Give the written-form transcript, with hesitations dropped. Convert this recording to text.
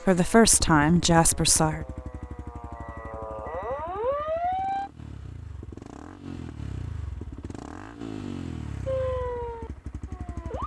For the first time, Jasper saw her.